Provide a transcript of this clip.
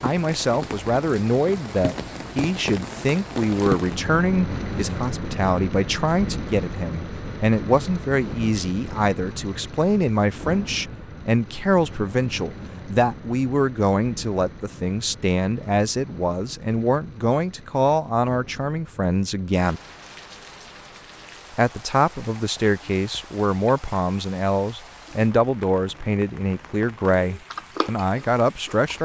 I myself was rather annoyed that he should think we were returning his hospitality by trying to get at him, and it wasn't very easy either to explain in my French and Carol's provincial that we were going to let the thing stand as it was and weren't going to call on our charming friends again. At the top of the staircase were more palms and aloes and double doors painted in a clear gray, and I got up, stretched